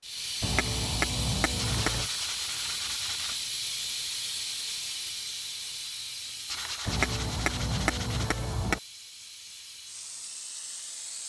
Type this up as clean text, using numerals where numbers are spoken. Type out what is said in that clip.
(no speech)